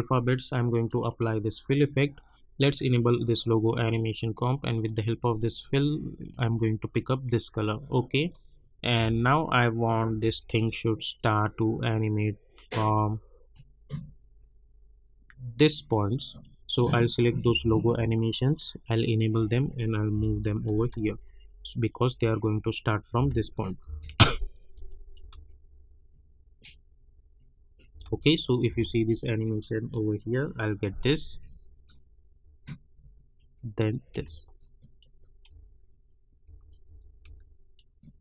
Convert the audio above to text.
alphabets, I'm going to apply this fill effect. Let's enable this logo animation comp, and with the help of this fill, I'm going to pick up this color. Okay, and now I want this thing should start to animate from this points. So I'll select those logo animations, I'll enable them, and I'll move them over here because they are going to start from this point. Okay, so if you see this animation over here, I'll get this, then this.